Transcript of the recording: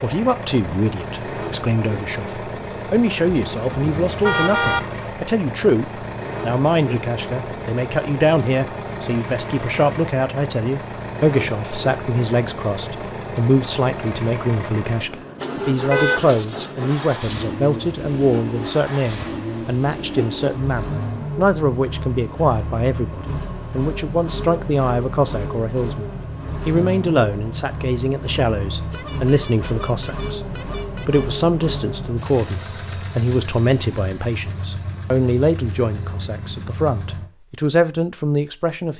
"What are you up to, you idiot?" exclaimed Ergushov. "Only show yourself and you've lost all for nothing. I tell you true. Now mind, Lukashka, they may cut you down here, so you'd best keep a sharp lookout, I tell you." Ergushov sat with his legs crossed and moved slightly to make room for Lukashka. These rugged clothes and these weapons are belted and worn with a certain air and matched in a certain manner, neither of which can be acquired by everybody, and which at once strike the eye of a Cossack or a hillsman. He remained alone and sat gazing at the shallows and listening for the Cossacks, but it was some distance to the cordon, and he was tormented by impatience. Only lately joined the Cossacks at the front. It was evident from the expression of